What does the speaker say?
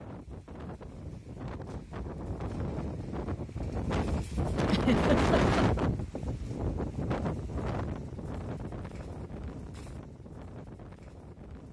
(no speech)